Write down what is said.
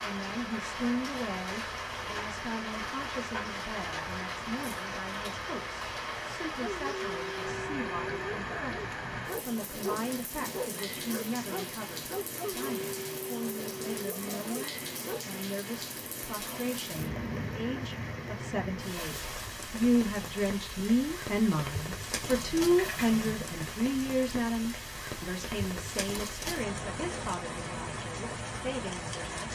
And then he swooned away and was found unconscious in his bed the next morning by his host, simply saturated with seawater and clay, from the combined effect of which he never recovered, dying 4 years later of pneumonia and nervous prostration at the age of 78. You have drenched me and mine for 203 years, madam. There's came the same experience that his father had gone through, saving